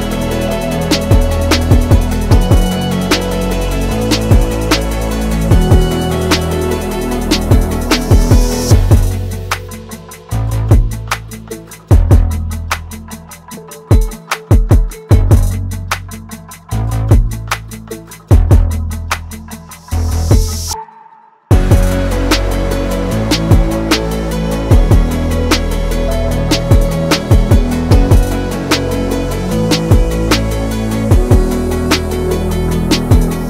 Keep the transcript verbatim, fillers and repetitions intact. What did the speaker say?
(no speech)